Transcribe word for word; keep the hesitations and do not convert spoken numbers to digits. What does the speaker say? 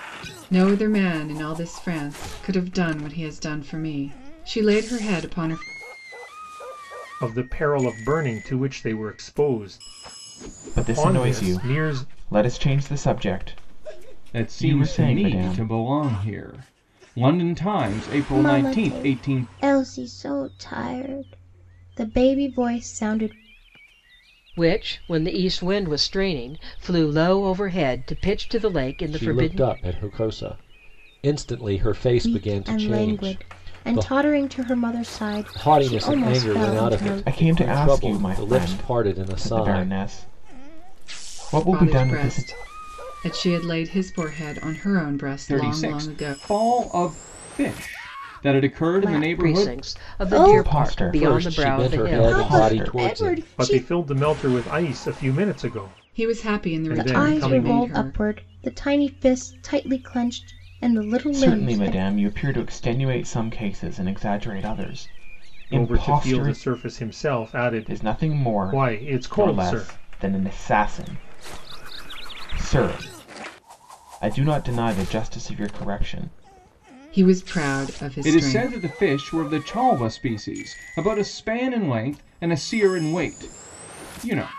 No other man in all this France could have done what he has done for me. She laid her head upon her... Of the peril of burning to which they were exposed. But this upon annoys this, you. Nears... Let us change the subject. It seems to me Madame. to belong here. London Times, April nineteenth, eighteen... Elsie's so tired. The baby voice sounded... Which, when the east wind was straining, flew low overhead to pitch to the lake in the she forbidden... She looked up at Hokosa. Instantly her face Weak began to and change. Languid, and the tottering to her mother's side, haughtiness and anger went out of it. I came to ask trouble, you, my the friend, lips parted in a sigh. What will be done with this? That she had laid his poor head on her own breast long, long ago. Fall of fish that had occurred in the neighborhood of the oh, deer park beyond First, the brow of the hill. Edward, but she... they filled the melter with ice a few minutes ago. He was happy in the return. The eyes revolved upward, the tiny fists tightly clenched, and the little limbs... Certainly, madame, you appear to extenuate some cases and exaggerate others. Over to feel the surface himself added... is nothing more Why, it's cold, less sir. than an assassin. Sir, I do not deny the justice of your correction. He was proud of his It strength. is said that the fish were of the chalwa species, about a span in length and a seer in weight. You know.